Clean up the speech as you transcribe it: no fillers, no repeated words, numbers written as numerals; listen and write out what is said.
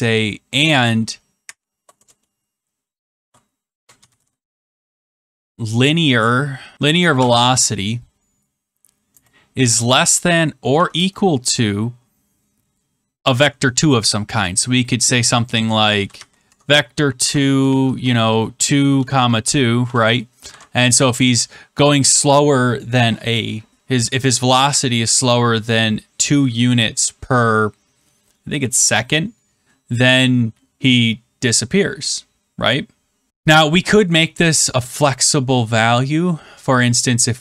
say, and linear velocity is less than or equal to a vector 2 of some kind. So we could say something like vector 2, 2, 2, right? And so if he's going slower than if his velocity is slower than 2 units per, I think it's second, then he disappears, right? Now we could make this a flexible value. For instance, if